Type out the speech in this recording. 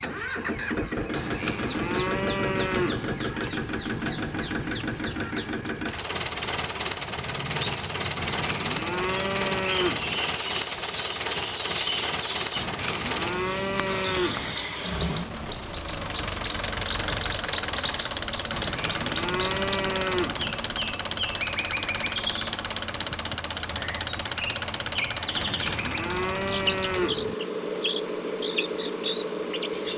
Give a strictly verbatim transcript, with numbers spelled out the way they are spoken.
(no speech)